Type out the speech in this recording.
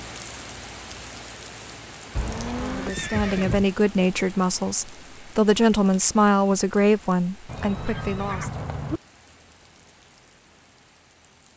Nor was Standing of any good-natured muscles, though the gentleman's smile was a grave one, and quickly lost.